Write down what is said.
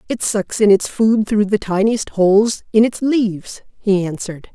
"It sucks in its food through the tiniest holes in its leaves," he answered.